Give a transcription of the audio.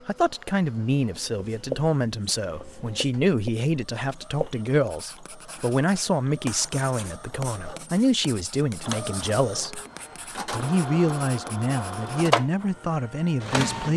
I thought it kind of mean of Sylvia to torment him so, when she knew he hated to have to talk to girls. But when I saw Mickey scowling at the corner, I knew she was doing it to make him jealous. But he realized now that he had never thought of any of those places